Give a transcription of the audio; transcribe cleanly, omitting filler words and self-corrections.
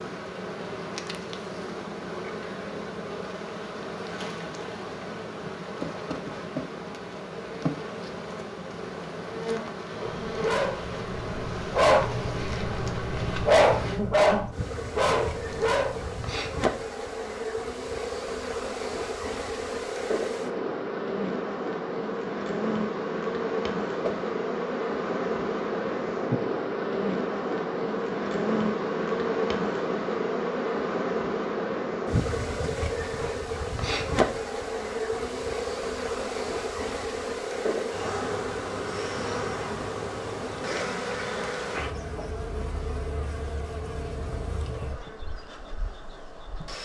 (no speech)